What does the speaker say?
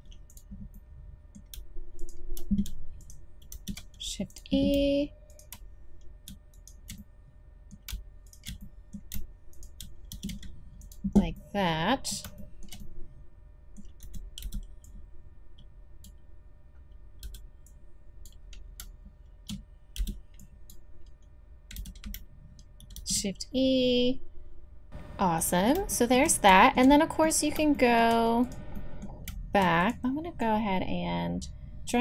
Shift E. Like that. Shift E. Awesome. So there's that. And then of course you can go back. I'm going to go ahead and